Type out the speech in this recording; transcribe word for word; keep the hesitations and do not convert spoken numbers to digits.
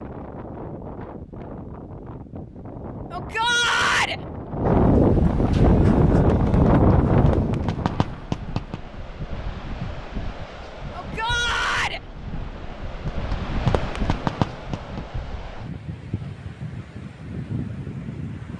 Oh, God! Oh, God!